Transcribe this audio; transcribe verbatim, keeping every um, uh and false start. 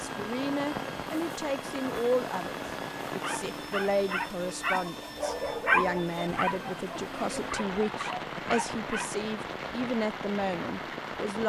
Serena, and he takes in all others, except the lady correspondents, the young man added with a jocosity which, as he perceived even at the moment, was